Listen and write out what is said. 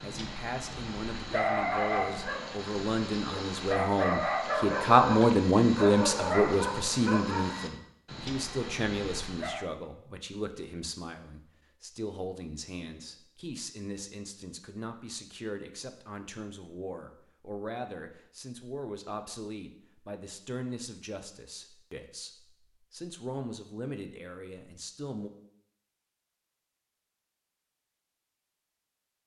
As he passed in one of the government boroughs over London on his way home, he had caught more than one glimpse of what was proceeding beneath him. He was still tremulous from the struggle, but she looked at him smiling, still holding his hands. Peace in this instance could not be secured except on terms of war, or rather, since war was obsolete, by the sternness of justice. Since Rome was of limited area and still more